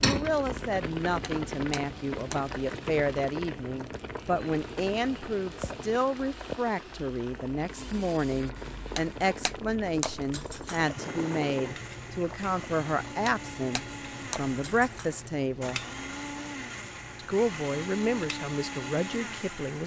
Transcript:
Marilla said nothing to Matthew about the affair that evening, but when Anne proved still refractory the next morning an explanation had to be made to account for her absence from the breakfast table. Schoolboy remembers how Mr. Rudyard Kipling